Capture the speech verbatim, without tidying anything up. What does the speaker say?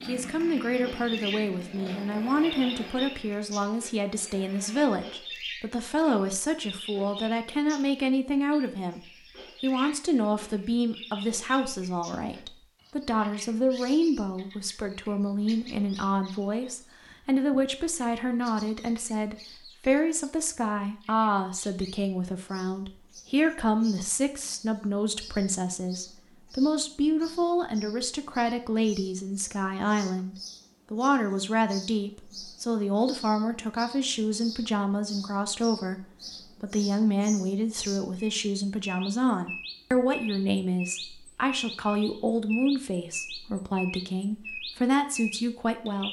He has come the greater part of the way with me, and I wanted him to put up here as long as he had to stay in this village. But the fellow is such a fool that I cannot make anything out of him. He wants to know if the beam of this house is all right." "The Daughters of the Rainbow," whispered Tourmaline in an odd voice, and the witch beside her nodded and said, "Fairies of the sky." "Ah," said the king with a frown, "here come the six snub-nosed princesses, the most beautiful and aristocratic ladies in Sky Island." The water was rather deep, so the old farmer took off his shoes and pajamas and crossed over, but the young man waded through it with his shoes and pajamas on. "No matter what your name is, I shall call you Old Moonface," replied the king, "for that suits you quite well."